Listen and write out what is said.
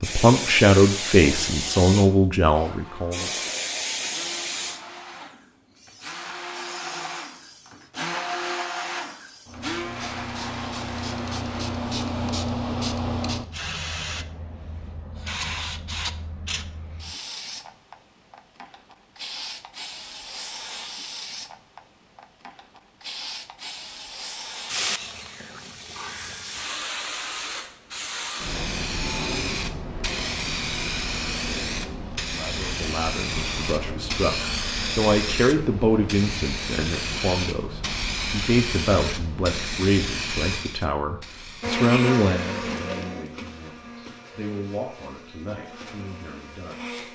The plump-shadowed face and sullen oval jowl recalled the ladder in which the brush was struck. So I carried the boat of incense and Quondos. He faced about and blessed bravely, drank the tower, surrounding land, and waking hills. They will walk on it tonight, between here and dark.